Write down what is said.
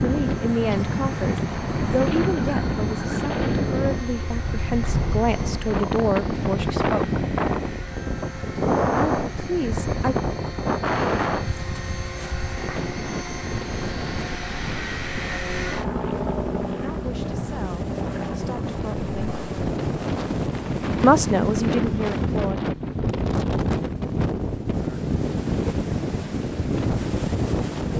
Lee in the end conquered, though even yet there was a second hurriedly apprehensive glance toward the door before she spoke. "Oh, please, do not wish to sell," stopped abruptly. "You must know, as you didn't hear it before."